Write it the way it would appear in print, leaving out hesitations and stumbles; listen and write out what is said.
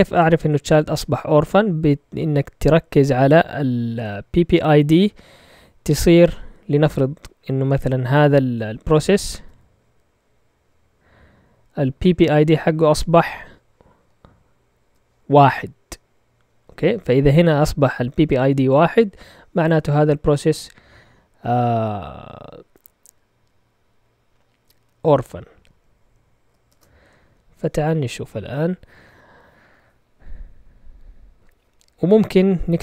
كيف اعرف انه التشايلد اصبح اورفن؟ بانك تركز على البي بي اي دي، تصير لنفرض انه مثلا هذا البروسيس البي بي اي دي حقه اصبح 1. اوكي، فاذا هنا اصبح البي بي اي دي 1 معناته هذا البروسيس اورفن. فتعال نشوف الان، وممكن